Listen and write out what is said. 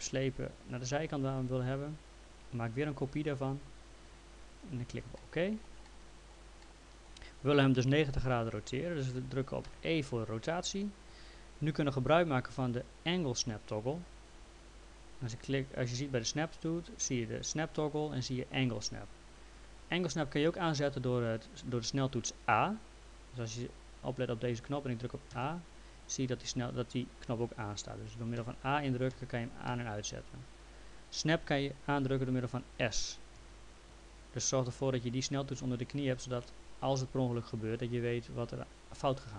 slepen naar de zijkant waar we hem willen hebben. Dan maak ik weer een kopie daarvan. En dan klikken we oké. We willen hem dus 90 graden roteren. Dus we drukken op E voor rotatie. Nu kunnen we gebruik maken van de Angle Snap Toggle. Als je ziet bij de Snap Tool, zie je de Snap Toggle en zie je Angle Snap. Angle Snap kan je ook aanzetten door de sneltoets A. Dus als je oplet op deze knop en ik druk op A, zie je dat die knop ook aanstaat. Dus door middel van A indrukken kan je hem aan en uitzetten. Snap kan je aandrukken door middel van S. Dus zorg ervoor dat je die sneltoets onder de knie hebt, zodat als het per ongeluk gebeurt, dat je weet wat er fout gegaan